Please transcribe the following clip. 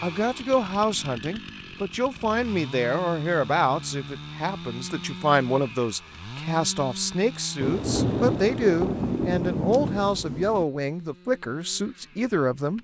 I've got to go house hunting, but you'll find me there or hereabouts if it happens that you find one of those cast-off snake suits. But they do, and an old house of Yellow Wing the Flicker suits either of them.